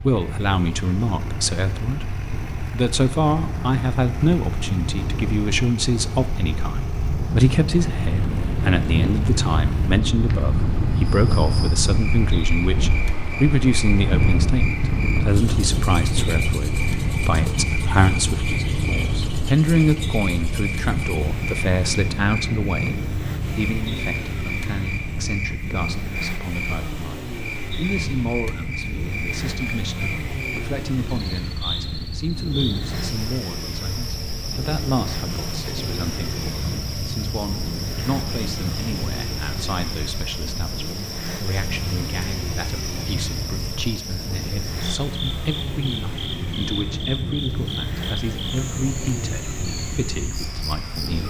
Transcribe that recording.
will allow me to remark, Sir Ethelred, that so far I have had no opportunity to give you assurances of any kind. But he kept his head, and at the end of the time mentioned above, he broke off with a sudden conclusion which, reproducing the opening statement, pleasantly surprised Sir Ethelred by its apparent swiftness and force. Tendering a coin through the trapdoor, the fare slipped out and away, leaving the effect of uncanny, eccentric ghastliness upon the driving mind. In this immoral atmosphere, the Assistant Commissioner, reflecting upon his enterprise, seemed to lose some more of his ideas. But that last hypothesis was unthinkable, since one could not place them anywhere outside those special establishments. The reactionary gang, that piece of brute cheeseman in their head, assaulting every night, into which every little fact, that is, every detail, fitted with delightful evil.